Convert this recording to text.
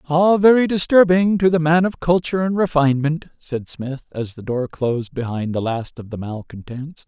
"All very disturbing to the man of culture and refinement," said Smith, as the door closed behind the last of the malcontents.